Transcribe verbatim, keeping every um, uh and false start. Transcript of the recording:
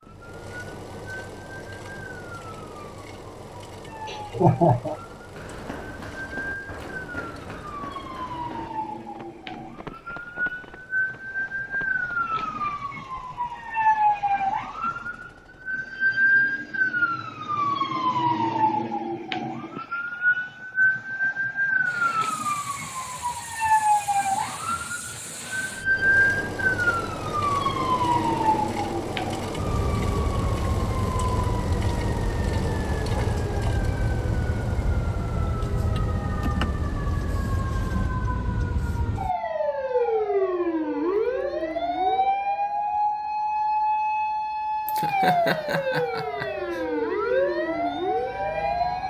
Ha ha ha ha ha.